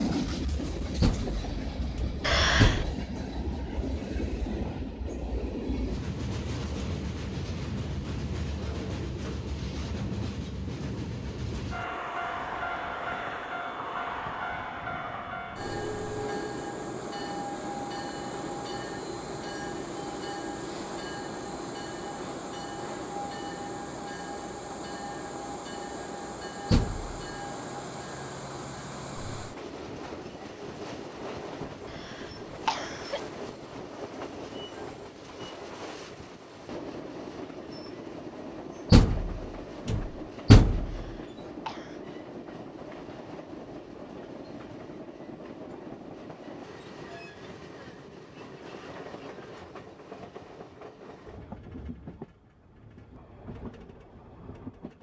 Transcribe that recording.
(no speech)